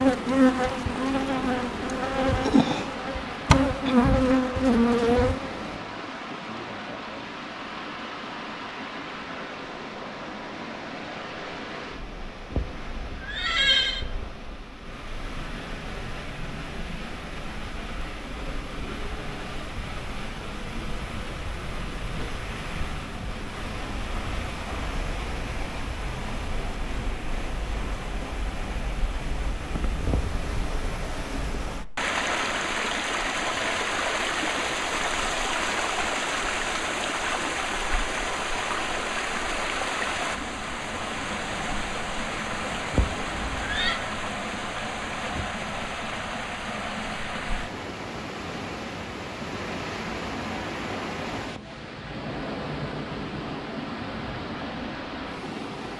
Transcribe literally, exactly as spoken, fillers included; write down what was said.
(no speech)